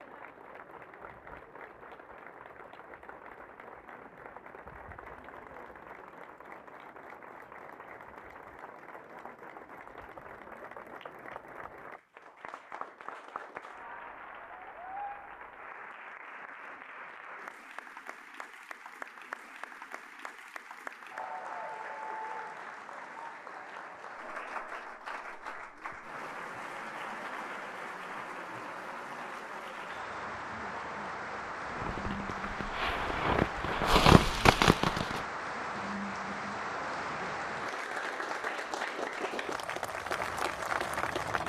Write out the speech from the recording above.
(no speech)